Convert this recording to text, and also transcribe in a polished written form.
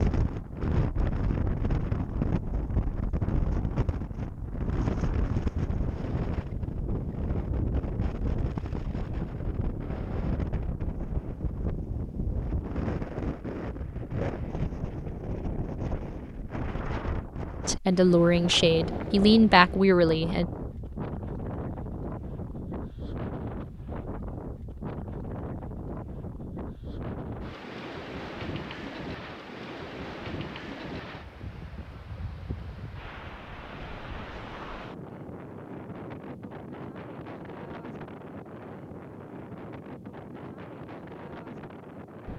And alluring shade. He leaned back wearily and